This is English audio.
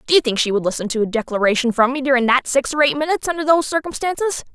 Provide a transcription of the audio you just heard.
Do you think she would listen to a declaration from me during that 6 or 8 minutes under those circumstances?